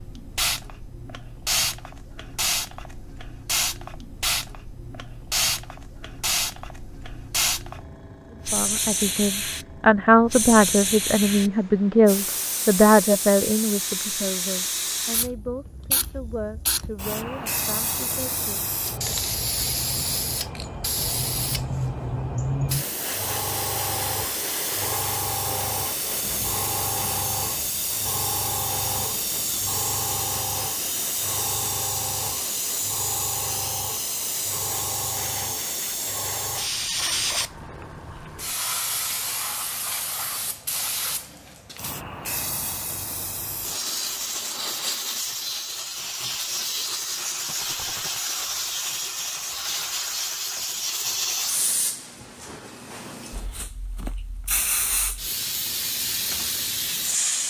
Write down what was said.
Farmer hesitated, and how the badger, his enemy, had been killed. The badger fell in with the proposal, and they both set to work to row as fast as they could.